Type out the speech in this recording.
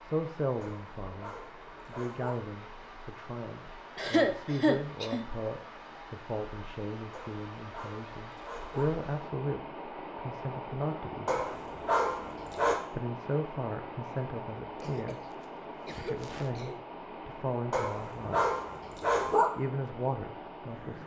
So Selwyn found their gathering for triumph, not Caesar or Apollo, the fault and shame of human incarnation. Will absolute consenteth not to be happy, but in so far consenteth as it fears, if it were sin, to fall into our lives, even as water doth with